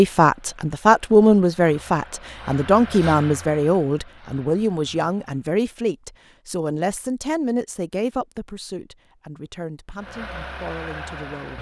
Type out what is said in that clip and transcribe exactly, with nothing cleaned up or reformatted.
fat, and the fat woman was very fat, and the donkey man was very old, and William was young and very fleet. So in less than ten minutes they gave up the pursuit and returned panting and quarrelling to the road.